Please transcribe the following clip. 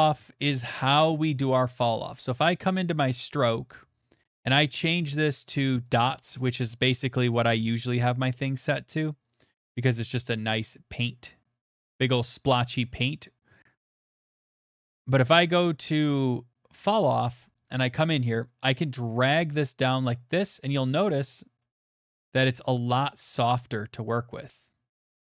off is how we do our fall off. So if I come into my stroke and I change this to dots, which is basically what I usually have my thing set to, because it's just a nice paint, big old splotchy paint. But if I go to fall off and I come in here, I can drag this down like this, and you'll notice that it's a lot softer to work with.